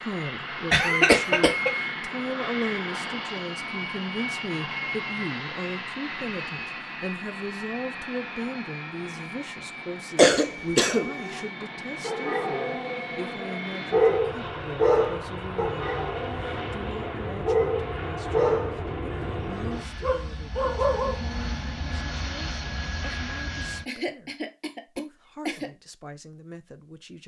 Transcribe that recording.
Card, referring to time alone, Mr. Jones can convince me that you are a true penitent and have resolved to abandon these vicious courses which I should detest you for if I imagined you capable of persevering in them. Do not imagine it, Master, but that most of my despair, both heartily despising the method which you